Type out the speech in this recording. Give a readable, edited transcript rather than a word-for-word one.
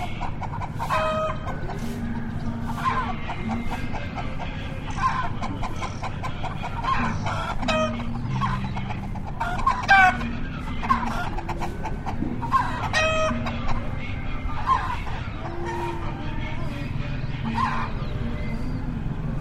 (no speech)